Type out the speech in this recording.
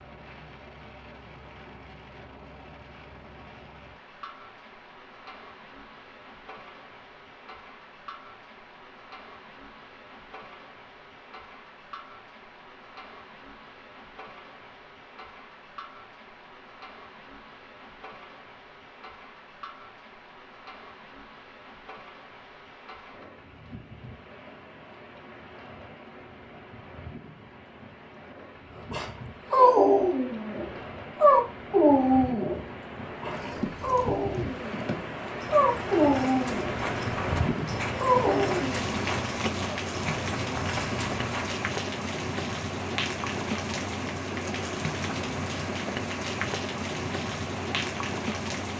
(no speech)